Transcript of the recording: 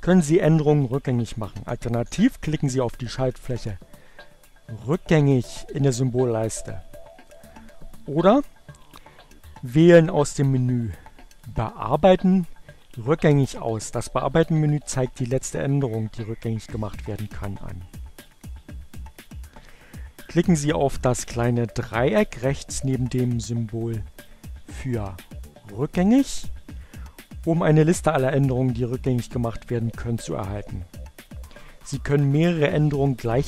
können Sie Änderungen rückgängig machen. Alternativ klicken Sie auf die Schaltfläche rückgängig in der Symbolleiste. Oder wählen aus dem Menü Bearbeiten rückgängig aus. Das Bearbeiten-Menü zeigt die letzte Änderung, die rückgängig gemacht werden kann, an. Klicken Sie auf das kleine Dreieck rechts neben dem Symbol für rückgängig, um eine Liste aller Änderungen, die rückgängig gemacht werden können, zu erhalten. Sie können mehrere Änderungen gleichzeitig